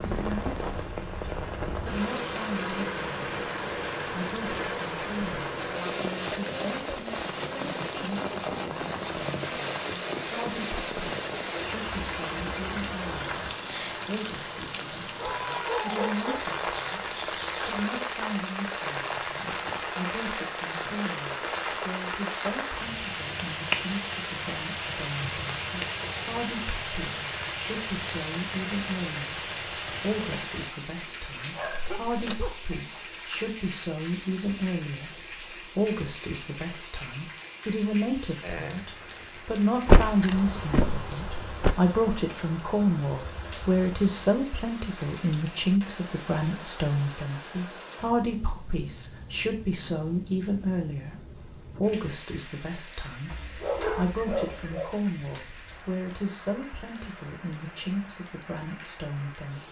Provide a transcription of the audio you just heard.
August is the best time. Hardy poppies should be sown even earlier. August is the best time. It is a native plant, but not found in this neighbourhood. I brought it from Cornwall, where it is so plentiful in the chinks of the granite stone fences. Hardy poppies should be sown even earlier. August is the best time. I brought it from Cornwall, where it is so plentiful in the chinks of the granite stone fences.